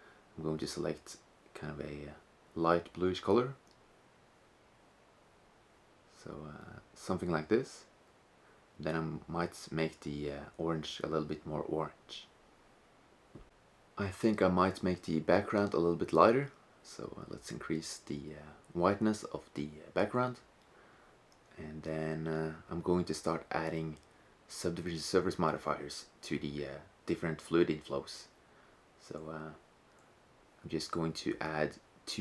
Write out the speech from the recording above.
I'm going to select kind of a light bluish color. So something like this. Then I might make the orange a little bit more orange. I think I might make the background a little bit lighter. So let's increase the whiteness of the background. And then I'm going to start adding subdivision surface modifiers to the different fluid inflows. So I'm just going to add